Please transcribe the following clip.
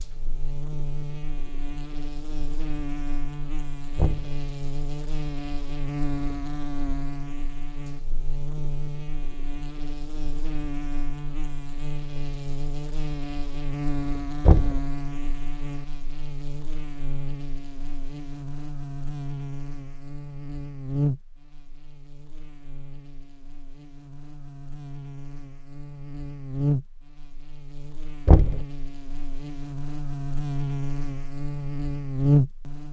(no speech)